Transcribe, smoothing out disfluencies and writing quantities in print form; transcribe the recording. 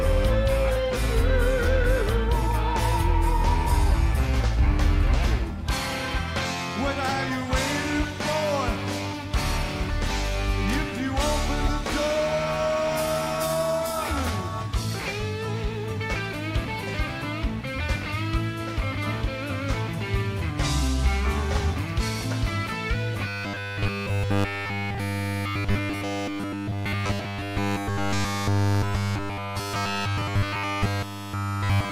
(no speech)